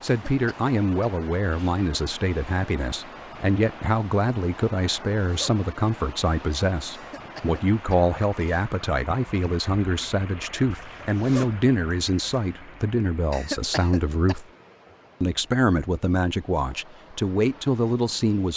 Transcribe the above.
said Peter. "I am well aware mine is a state of happiness, and yet how gladly could I spare some of the comforts I possess. What you call healthy appetite I feel is hunger's savage tooth, and when no dinner is in sight, the dinner bell's a sound of ruth." An experiment with the magic watch, to wait till the little scene was